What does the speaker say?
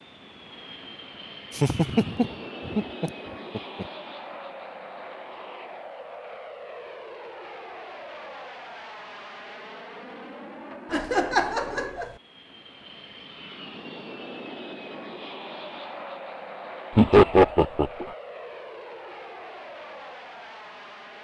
(no speech)